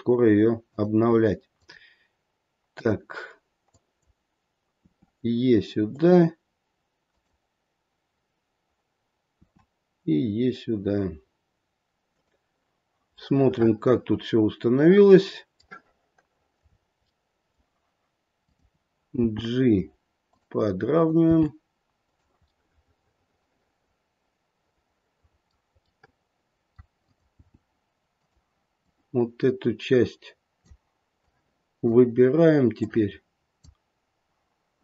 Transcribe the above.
скоро ее обновлять. Так. Е сюда. И Е сюда. Смотрим, как тут все установилось. G подравниваем. Вот эту часть выбираем теперь.